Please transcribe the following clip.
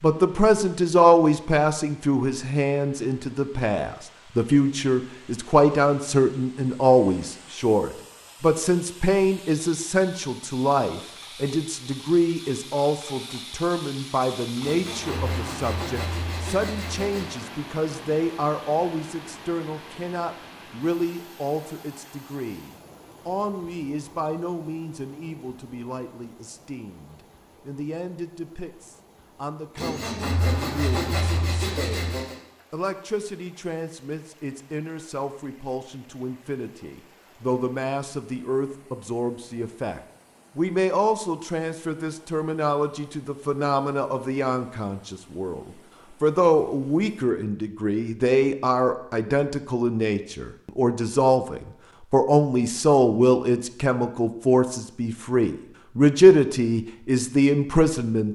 But the present is always passing through his hands into the past. The future is quite uncertain and always short. But since pain is essential to life, and its degree is also determined by the nature of the subject, sudden changes, because they are always external, cannot really alter its degree. Ennui is by no means an evil to be lightly esteemed. In the end, it depicts on the countenance of real despair. Electricity transmits its inner self-repulsion to infinity, though the mass of the earth absorbs the effect. We may also transfer this terminology to the phenomena of the unconscious world, for though weaker in degree, they are identical in nature, or dissolving, for only so will its chemical forces be free. Rigidity is the imprisonment